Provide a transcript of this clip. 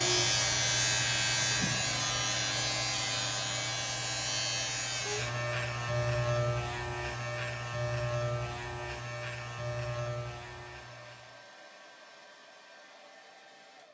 (no speech)